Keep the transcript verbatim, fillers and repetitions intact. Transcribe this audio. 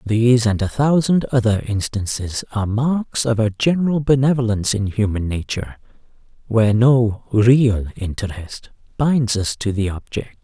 These and a thousand other instances are marks of a general benevolence in human nature, where no real interest binds us to the object.